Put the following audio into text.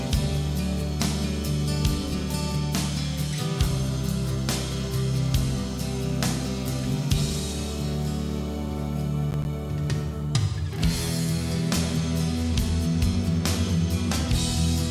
(no speech)